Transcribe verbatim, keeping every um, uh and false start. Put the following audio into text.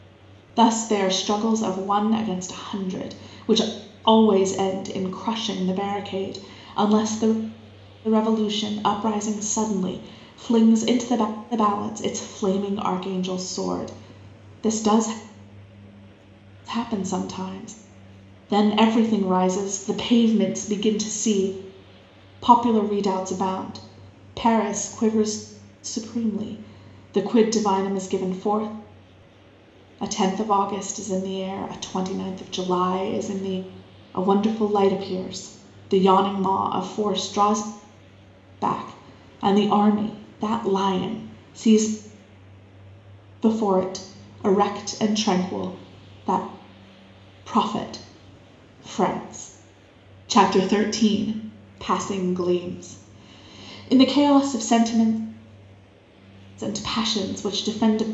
Thus they are struggles of one against a hundred, which always end in crushing the barricade, unless the, the revolution, uprising suddenly, flings into the, ba the balance its flaming archangel's sword. This does happen sometimes. Then everything rises, the pavements begin to see. Popular redoubts abound. Paris quivers supremely. The quid divinum is given forth. A tenth of August is in the air. A twenty-ninth of July is in the... A wonderful light appears. The yawning maw of force draws back, and the army, that lion, sees before it, erect and tranquil, that prophet, France. Chapter thirteen. Passing Gleams. In the chaos of sentiments and passions which defend